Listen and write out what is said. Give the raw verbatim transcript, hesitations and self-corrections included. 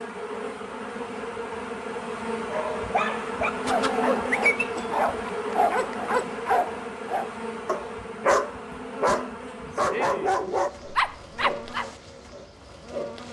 (no speech)